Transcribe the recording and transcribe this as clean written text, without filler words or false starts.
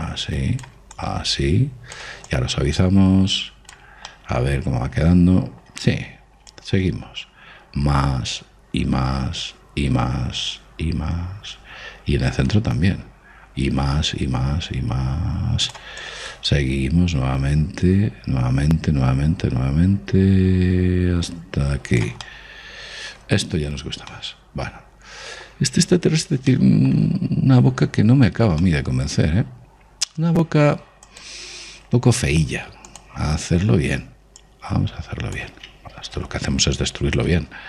Así, así. Y ahora suavizamos. A ver cómo va quedando. Sí, seguimos. Más y más y más y más. Y en el centro también. Y más y más y más. Seguimos nuevamente, nuevamente, hasta aquí. Esto ya nos gusta más. Bueno, este extraterrestre tiene una boca que no me acaba a mí de convencer, ¿eh? Una boca un poco feilla. A hacerlo bien. Vamos a hacerlo bien. Esto lo que hacemos es destruirlo bien.